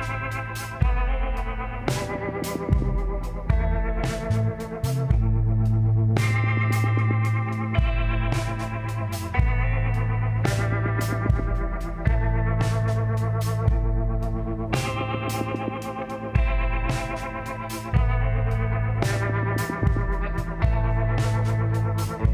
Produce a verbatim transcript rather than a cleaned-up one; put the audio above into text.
(no speech)